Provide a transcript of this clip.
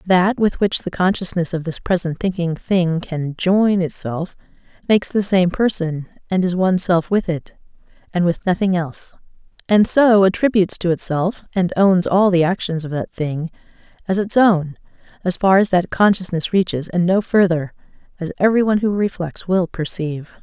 That with which the consciousness of this present thinking thing can join itself makes the same person, and is one self with it, and with nothing else, and so attributes to itself, and owns all the actions of that thing, as its own, as far as that consciousness reaches, and no further, as everyone who reflects will perceive.